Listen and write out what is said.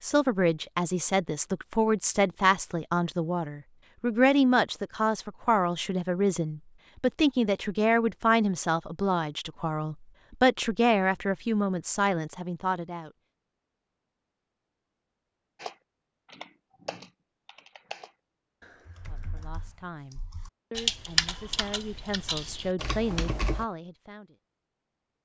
Silverbridge, as he said this, looked forward steadfastly on to the water, regretting much that cause for quarrel should have arisen, but thinking that Tregear would find himself obliged to quarrel. But Tregear, after a few moments' silence, having thought it out, for lost time, and necessary utensils showed plainly that Polly had found it.